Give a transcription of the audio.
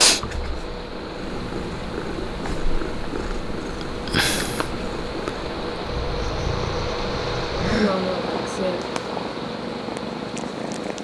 (no speech)